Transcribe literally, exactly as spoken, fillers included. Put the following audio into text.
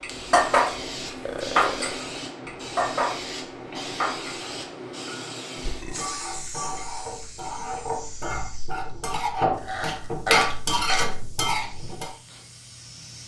(no speech)